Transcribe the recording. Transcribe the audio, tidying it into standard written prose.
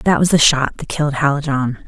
That was the shot that killed Halajon.